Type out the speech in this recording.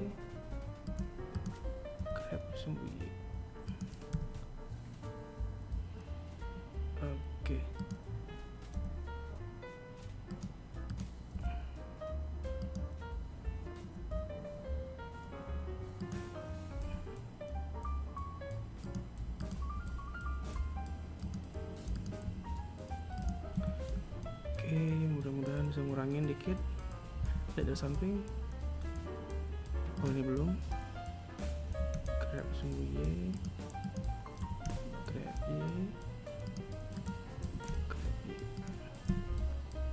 Grab sembunyi. Oke. Mudah-mudahan bisa ngurangin dikit dari samping. Oh, ini belum. Grab sembunyi. Grab Y.